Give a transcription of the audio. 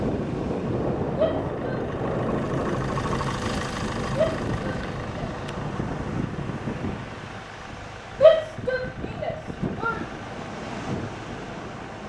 (no speech)